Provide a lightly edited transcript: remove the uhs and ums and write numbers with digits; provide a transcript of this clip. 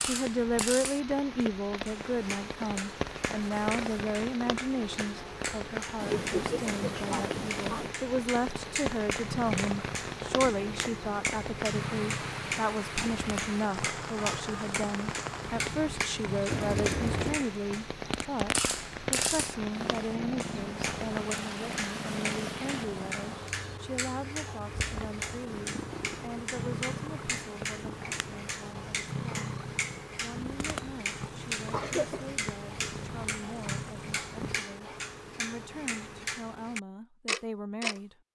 He had deliberately done evil that good might come, and now the very imaginations of her heart were stained by that evil. It was left to her to tell him. Surely, she thought apathetically, that was punishment enough for what she had done. At first she wrote rather constrainedly, but, reflecting that in any case Anna would have written a merely friendly letter, she allowed her thoughts to run freely, and the resulting epistle was an excellent one of its kind. One moonlight night she went to the sleigh ride with Charlie Moore as Miss Ursula, and returned to tell Alma that they were married.